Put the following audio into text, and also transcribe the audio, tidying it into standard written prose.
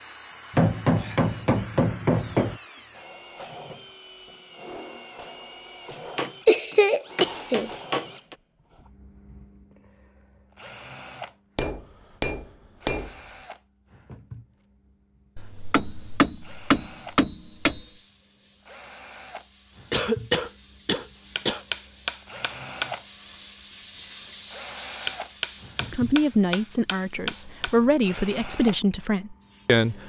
Company of knights and archers were ready for the expedition to France. Again,